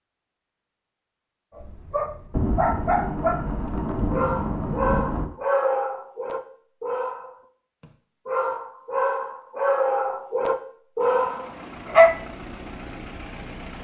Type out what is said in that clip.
(no speech)